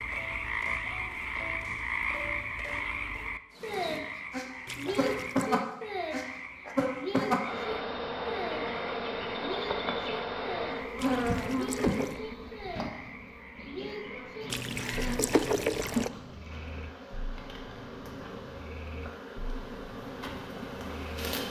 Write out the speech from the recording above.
(no speech)